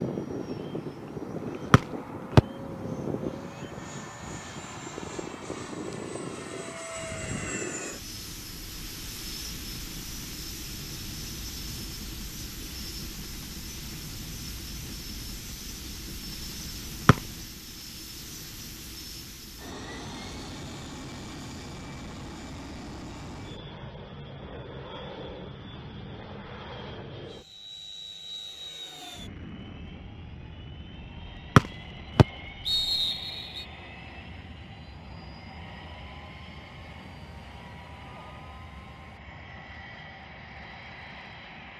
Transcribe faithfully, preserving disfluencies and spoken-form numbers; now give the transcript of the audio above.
(no speech)